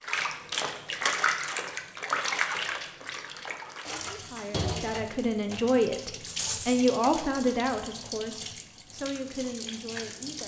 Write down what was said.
tired that I couldn't enjoy it. And you all found it out, of course, so you couldn't enjoy it either.